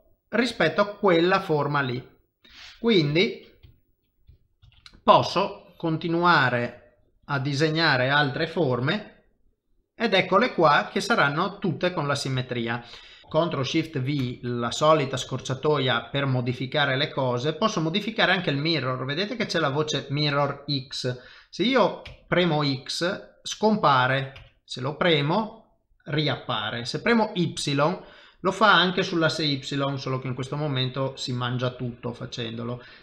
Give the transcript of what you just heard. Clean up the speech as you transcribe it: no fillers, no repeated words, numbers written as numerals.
rispetto a quella forma lì. Quindi posso continuare a disegnare altre forme ed eccole qua che saranno tutte con la simmetria. CTRL-SHIFT-V, la solita scorciatoia per modificare le cose. Posso modificare anche il mirror, vedete che c'è la voce mirror X. Se io premo X scompare, se lo premo riappare. Se premo Y lo fa anche sull'asse Y, solo che in questo momento si mangia tutto facendolo.